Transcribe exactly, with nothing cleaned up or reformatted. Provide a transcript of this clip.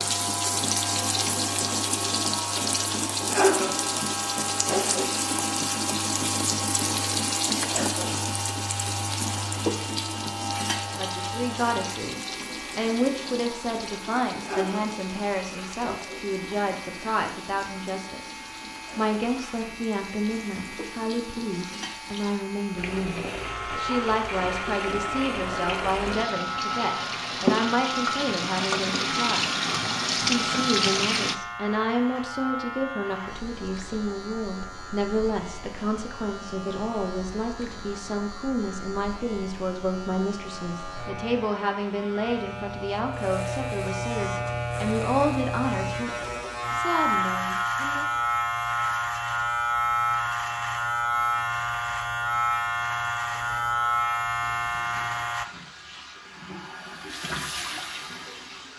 But the three goddesses, and which would have set defiance the handsome Paris himself, who would judge the prize without injustice. My guest left me after midnight, highly pleased, and I remained alone. She likewise tried to deceive herself by endeavoring to forget, that I might complain of having been surprised. She sees and knows, and I am not sorry to give her an opportunity of seeing the world. Nevertheless, the consequence of it all was likely to be some coolness in my feelings towards both my mistresses. The table having been laid in front of the alcove, supper was served, and we all did honor to it. Sad